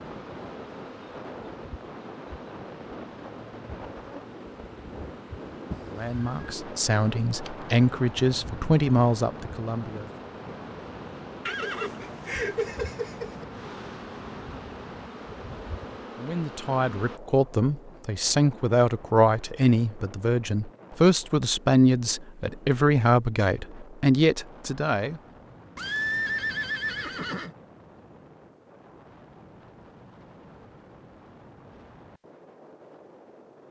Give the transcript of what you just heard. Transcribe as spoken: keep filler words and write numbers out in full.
Landmarks, soundings, anchorages for twenty miles up the Columbia. When the tide rip caught them, they sank without a cry to any but the Virgin. First were the Spaniards at every harbour gate, and yet today